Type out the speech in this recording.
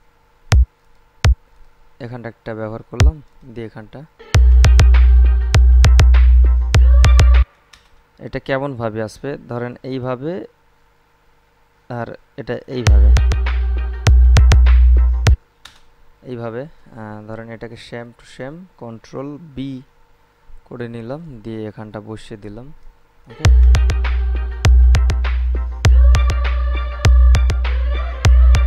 এখানটা একটা ব্যবহার করলাম, দিয়ে এখানটা এটা কেমন ভাবে আসবে, ধরেন এইভাবে আর এটা এইভাবে ধরেন এটাকে same to same control B করে নিলাম, দিয়ে এখানটা বসিয়ে দিলাম। ওকে,